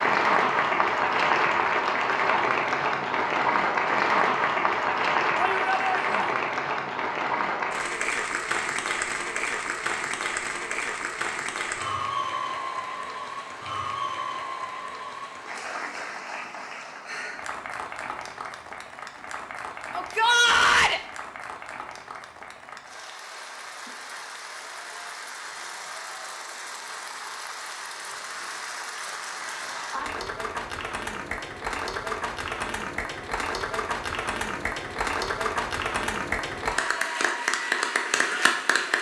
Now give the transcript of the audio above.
(no speech)